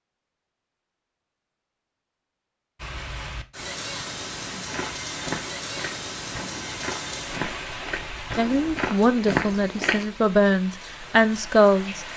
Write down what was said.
There is wonderful medicine for burns and scalds